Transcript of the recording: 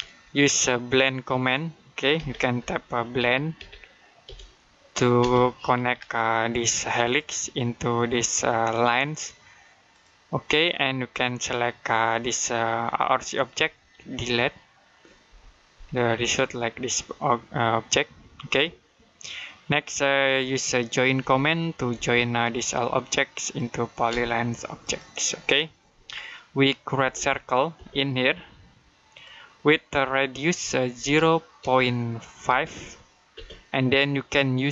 use a blend command. Okay, you can tap blend to connect this helix into these lines. Okay, and you can select this RC object, delete the result like this object. Okay, next use a join command to join these all objects into polylines objects. Okay, we create circle in here with a radius 0.5, and then you can use